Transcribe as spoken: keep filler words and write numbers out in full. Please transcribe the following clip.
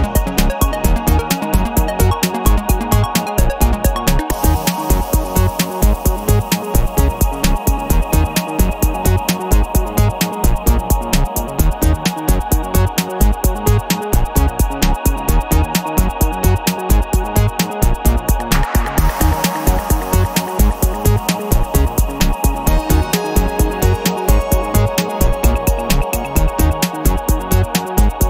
(no speech)